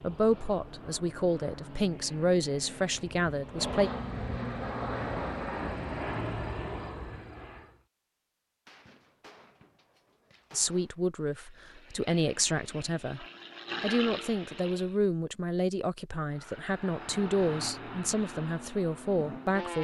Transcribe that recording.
A beau pot, as we called it, of pinks and roses freshly gathered, was placed. Sweet wood roof to any extract whatever. I do not think that there was a room which my lady occupied that had not 2 doors, and some of them have 3 or 4, bagfuls.